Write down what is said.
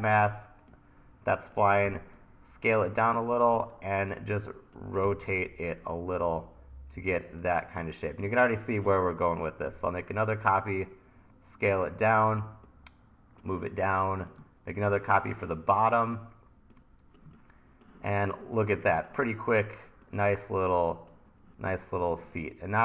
mask that spline, scale it down a little, and just rotate it a little to get that kind of shape. And you can already see where we're going with this. So I'll make another copy, scale it down, move it down, make another copy for the bottom, and look at that. Pretty quick, nice little seat. And now